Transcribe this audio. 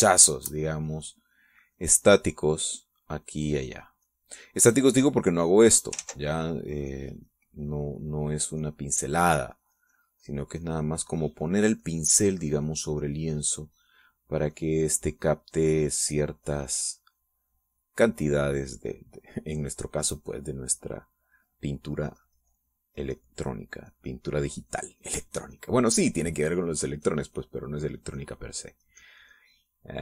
flashazos, digamos, estáticos aquí y allá. Estáticos digo porque no hago esto, ya no es una pincelada, sino que es nada más como poner el pincel, digamos, sobre el lienzo para que éste capte ciertas cantidades en nuestro caso, pues, de nuestra pintura electrónica, pintura digital, electrónica. Bueno, sí, tiene que ver con los electrones, pues, pero no es electrónica per se.